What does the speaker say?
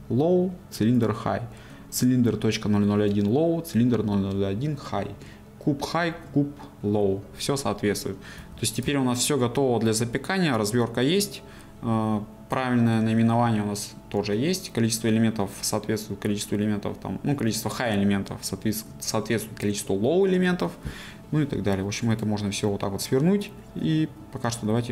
low, цилиндр high, цилиндр .001 low, цилиндр 001 high, куб high, куб low, все соответствует. То есть теперь у нас все готово для запекания, развертка есть, правильное наименование у нас тоже есть, количество элементов соответствует количеству элементов, там, ну, количество high элементов соответствует количеству low элементов, ну и так далее. В общем, это можно все вот так вот свернуть, и пока что давайте